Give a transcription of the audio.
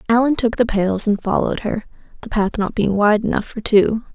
Alan took the pails and followed her, the path not being wide enough for two.